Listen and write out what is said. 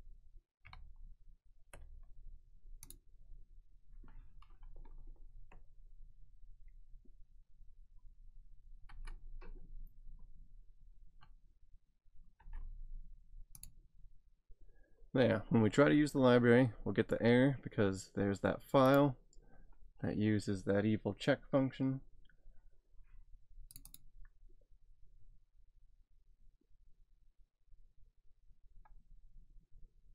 But yeah, when we try to use the library, we'll get the error because there's that file that uses that evil check function.